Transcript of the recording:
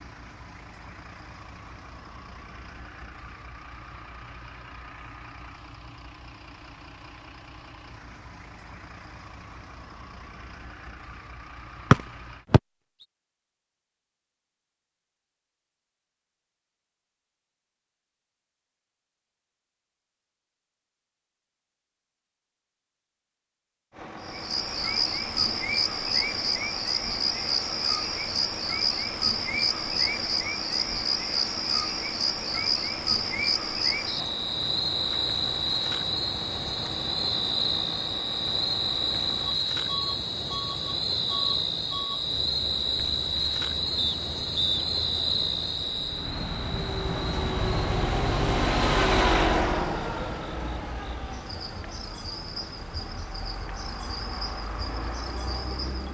(no speech)